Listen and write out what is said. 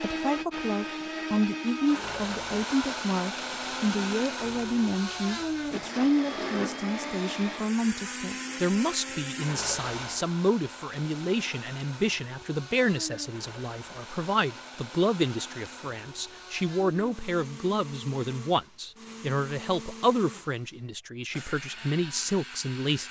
At 5 o'clock on the evening of the 18th of March, in the year already mentioned, the train left Euston Station for Manchester. There must be in society some motive for emulation and ambition after the bare necessities of life are provided. The glove industry of France, she wore no pair of gloves more than once. In order to help other French industries, she purchased many silks and laces.